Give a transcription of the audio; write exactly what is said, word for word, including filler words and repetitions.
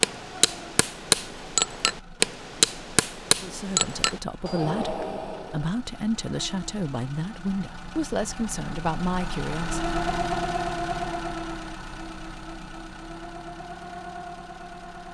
The servant at the top of the ladder, about to enter the chateau by that window, was less concerned about my curiosity.